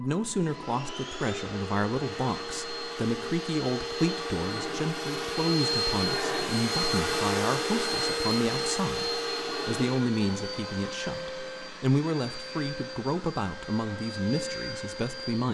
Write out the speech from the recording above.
No sooner crossed the threshold of our little box than the creaky old cleat door was gently closed upon us and buttoned by our hostess upon the outside, as the only means of keeping it shut, and we were left free to grope about among these mysteries as best we might.